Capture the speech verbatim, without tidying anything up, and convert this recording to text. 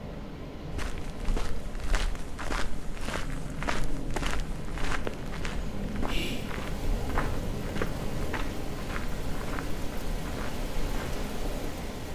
(no speech)